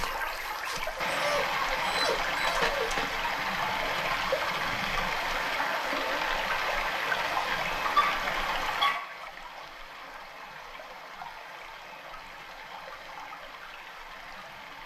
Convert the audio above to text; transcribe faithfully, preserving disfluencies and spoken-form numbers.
(no speech)